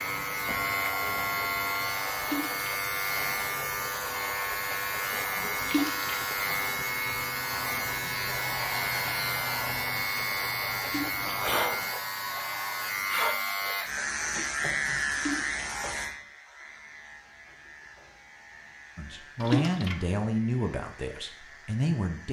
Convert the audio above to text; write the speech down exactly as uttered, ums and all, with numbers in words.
Moran and Daly knew about this, and they were